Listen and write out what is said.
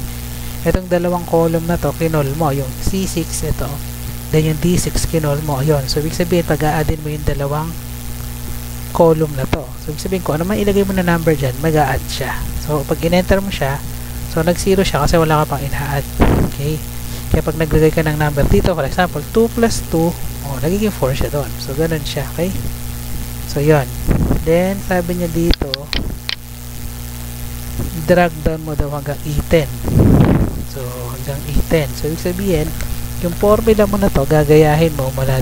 Itong dalawang column na to, kinol mo. Yung C6, ito. Then yung D6, kinol mo. Yun. So, ibig sabihin, pag-a-addin mo yung dalawang column na to. So, ibig sabihin, kung ano man ilagay mo na number dyan, mag-a-add siya. So, pag in-enter mo siya, so, nag-0 siya kasi wala ka pang ina-add. Okay? Kaya pag naglagay ka ng number dito, for example, 2 plus 2, nagiging 4 siya doon. So, ganun siya. Okay? So, yun. Then, sabi niya dito, drag down mo daw hanggang E10. So, hanggang E10. So, ibig sabihin, yung formula mo na to, gagayahin mo mula